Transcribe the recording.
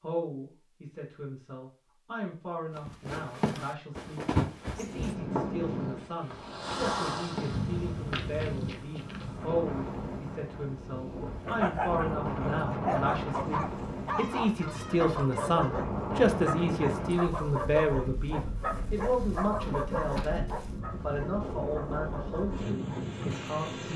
Oh, he said to himself, I am far enough now that I shall sleep. It's easy to steal from the sun, just as easy as stealing from the bear or the bee. Oh, he said to himself, I am far enough now that I shall sleep. It's easy to steal from the sun, just as easy as stealing from the bear or the beaver. It wasn't much of a tale then, but enough for Old Man to hold to his heart.